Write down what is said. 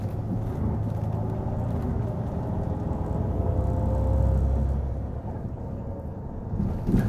(no speech)